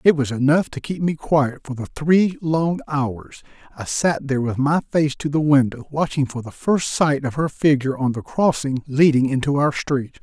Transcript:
It was enough to keep me quiet for the 3 long hours. I sat there with my face to the window, watching for the first sight of her figure on the crossing leading into our street.